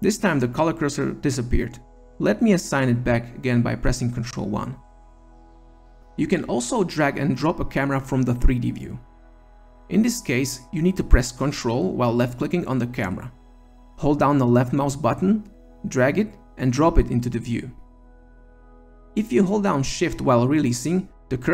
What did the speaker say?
This time the color cursor disappeared. Let me assign it back again by pressing Ctrl 1. You can also drag and drop a camera from the 3D view. In this case, you need to press Ctrl while left-clicking on the camera. Hold down the left mouse button, drag it and drop it into the view. If you hold down Shift while releasing, the cursor